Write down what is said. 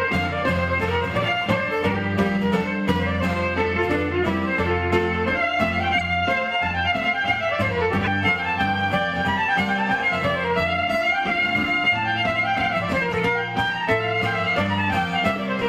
(no speech)